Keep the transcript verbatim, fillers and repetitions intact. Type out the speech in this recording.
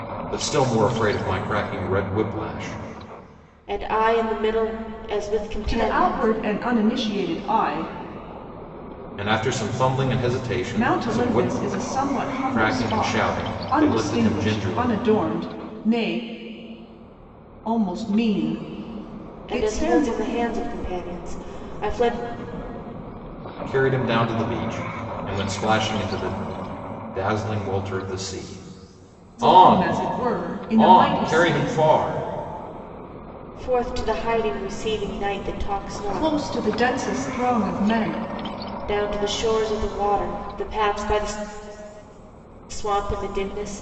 but still more afraid of my cracking red whiplash. And I in the middle, as with content. To the outward and uninitiated eye, and after some fumbling and hesitation, Mount Olympus is a somewhat humble cracking spot, and shouting, they lifted him gingerly, unadorned, nay, almost mean. And its hands in the hands of companions, I fled, carried him down to the beach, and went splashing into the dazzling welter of the sea. On, as it were, in on, carry him far. Forth to the hiding, receiving night that talks not. Close to the densest throng of men. Down to the shores of the water, the paths by the swamp in the dimness.